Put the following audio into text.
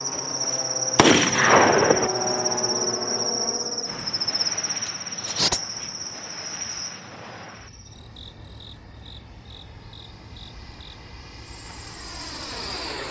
(no speech)